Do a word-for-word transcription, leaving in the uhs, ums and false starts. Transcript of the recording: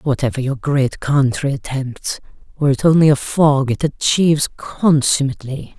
Whatever your great country attempts, were it only a fog it achieves consummately.